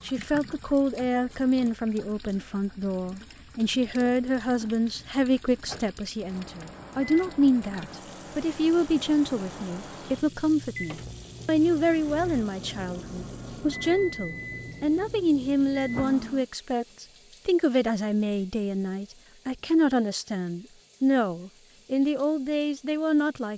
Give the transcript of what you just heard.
She felt the cold air come in from the open front door, and she heard her husband's heavy quick step as he entered. "I do not mean that, but if you will be gentle with me, it will comfort me. I knew very well in my childhood was gentle, and nothing in him led one to expect. Think of it as I may day and night, I cannot understand. No, in the old days they were not like